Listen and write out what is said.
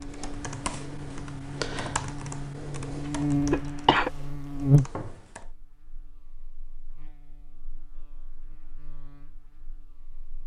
(no speech)